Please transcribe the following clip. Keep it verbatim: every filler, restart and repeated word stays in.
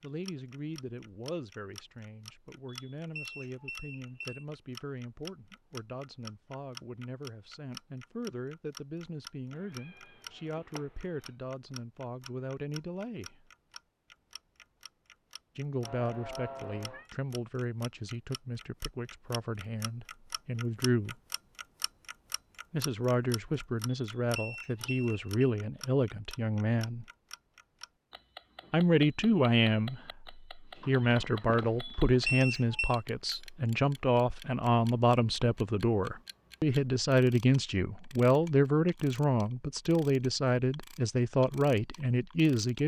The ladies agreed that it was very strange, but were unanimously of opinion that it must be very important, or Dodson and Fogg would never have sent, and further, that the business being urgent, she ought to repair to Dodson and Fogg's without any delay. Jingle bowed respectfully, trembled very much as he took Mister Pickwick's proffered hand, and withdrew. Missus Rogers whispered Missus Rattle that he was really an elegant young man. "I'm ready too, I am." Here Master Bartle put his hands in his pockets and jumped off and on the bottom step of the door. "They had decided against you. Well, their verdict is wrong, but still they decided as they thought right, and it is against